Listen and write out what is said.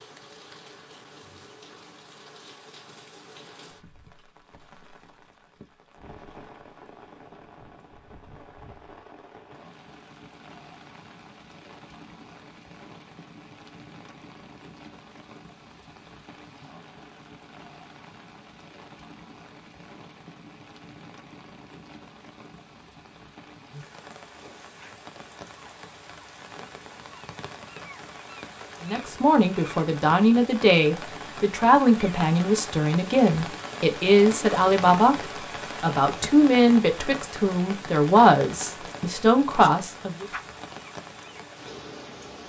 Next morning, before the dawning of the day, the traveling companion was stirring again. "It is," said Ali Baba, "about 2 men betwixt whom there was a stone cross of which